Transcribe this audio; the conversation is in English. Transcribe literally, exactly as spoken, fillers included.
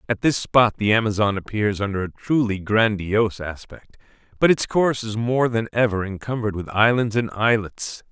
At this spot, the Amazon appears under a truly grandiose aspect, but its course is more than ever encumbered with islands and islets.